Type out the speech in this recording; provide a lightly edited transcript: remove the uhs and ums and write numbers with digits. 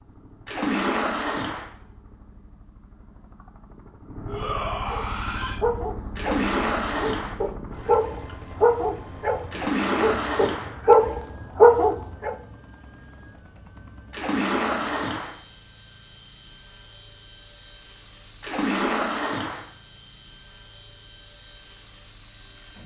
(no speech)